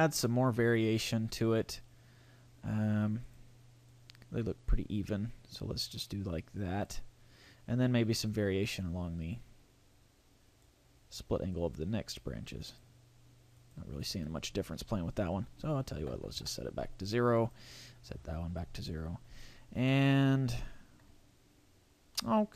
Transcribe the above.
add some more variation to it. They look pretty even, so let's just do like that. And then maybe some variation along the split angle of the next branches. Not really seeing much difference playing with that one. So I'll tell you what, let's just set it back to 0. Set that one back to 0. And okay.